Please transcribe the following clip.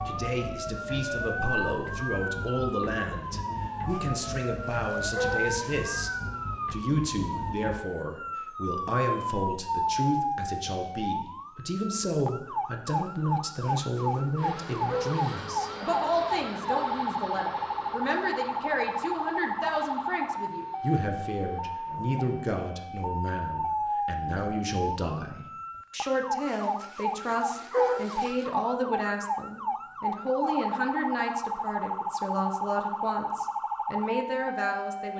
Today is the feast of Apollo throughout all the land. Who can string a bow on such a day as this? To you two, therefore, will I unfold the truth as it shall be. But even so, I doubt not that I shall remember it in dreams. Above all things, don't lose the letter. Remember that you carry 200,000 francs with you. You have feared neither God nor man, and now you shall die. Short tale, they trussed and paid all that would ask them, and wholly 100 knights departed with Sir Launcelot at once, and made their avows they would